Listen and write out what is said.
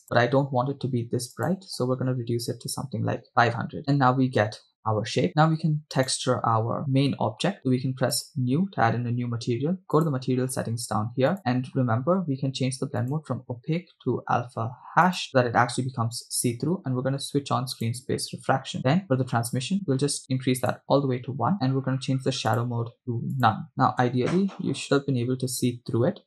but I don't want it to be this bright, so we're going to reduce it to something like 500. And now we get our shape. Now we can texture our main object. We can press new to add in a new material, go to the material settings down here, and remember we can change the blend mode from opaque to alpha hash so that it actually becomes see-through, and we're going to switch on screen space refraction. Then for the transmission, we'll just increase that all the way to 1, and we're going to change the shadow mode to none. Now ideally you should have been able to see through it,